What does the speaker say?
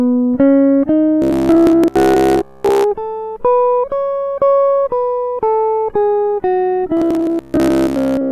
(no speech)